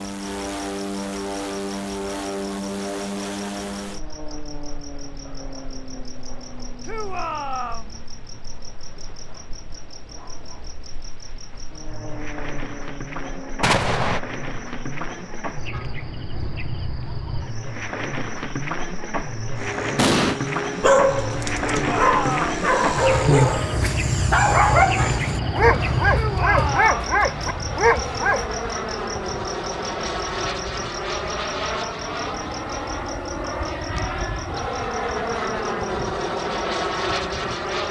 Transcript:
(no speech)